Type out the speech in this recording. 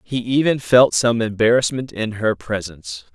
He even felt some embarrassment in her presence.